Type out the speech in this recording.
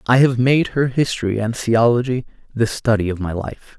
I have made her history and theology the study of my life.